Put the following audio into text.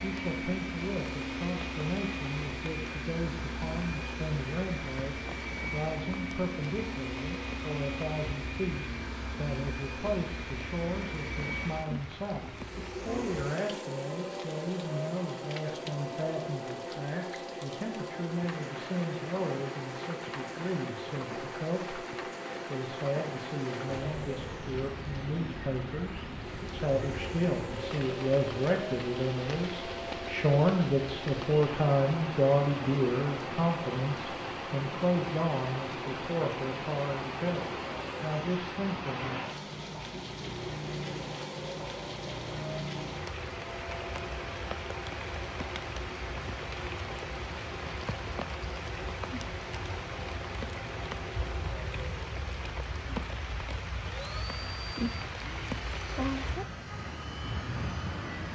Peaceful look of consternation is that she gazed upon the stony rampart rising perpendicularly for 1,000 feet that had replaced the shores of the smiling south. Earlier estimates even held the vast unfathomable tracts. The temperature never descends lower than 6 degrees, said Cook. It is sad to see his name disappear from the newspapers. Sadder still to see it resurrected at intervals, shorn of its aforetime gaudy gear of confidence and clothed on with rhetorical tar and joke. Now just think of it.